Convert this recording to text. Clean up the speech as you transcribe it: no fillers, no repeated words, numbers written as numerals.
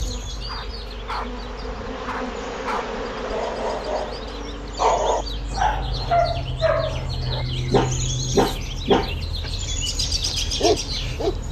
(no speech)